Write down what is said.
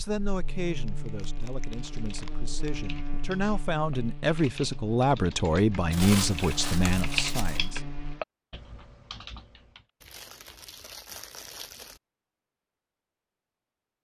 then no occasion for those delicate instruments of precision, which are now found in every physical laboratory by means of which the man of science